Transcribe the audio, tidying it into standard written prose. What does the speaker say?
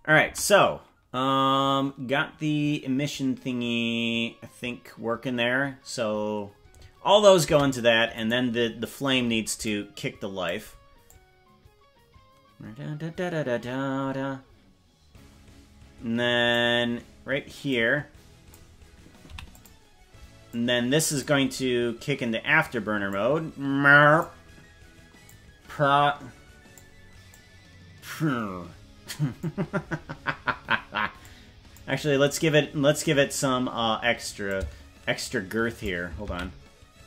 All right, so got the emission thingy, I think, working there. So all those go into that, and then the flame needs to kick the life. And then right here. And then this is going to kick into afterburner mode. Actually, let's give it some extra girth here. Hold on.